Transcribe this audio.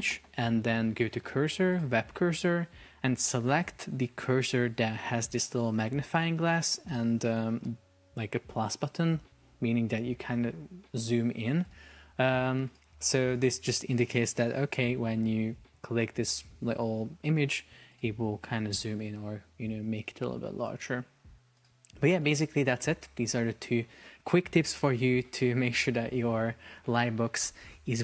and then go to cursor, web cursor, and select the cursor that has this little magnifying glass and like a plus button, meaning that you kind of zoom in. So this just indicates that, okay, when you click this little image, it will kind of zoom in or, you know, make it a little bit larger. But yeah, basically that's it. These are the 2 quick tips for you to make sure that your Lightbox is